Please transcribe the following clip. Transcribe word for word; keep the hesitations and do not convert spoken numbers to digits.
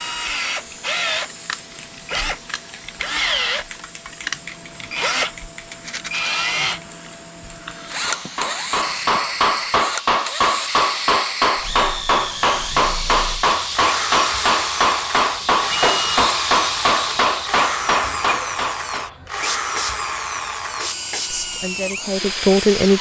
Undedicated thought and energy